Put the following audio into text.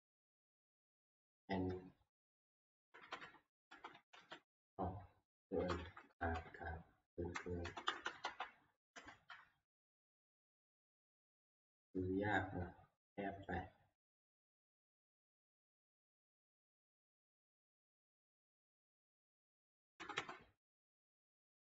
andดูยากนะแคบไป